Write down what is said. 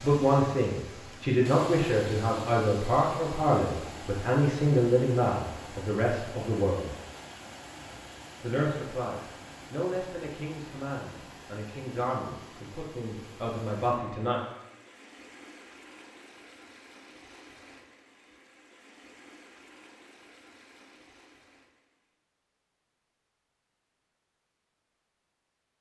But one thing, she did not wish her to have either part or parley with any single living man of the rest of the world. The nurse replied, "No less than a king's command and a king's army could put me out of my body tonight."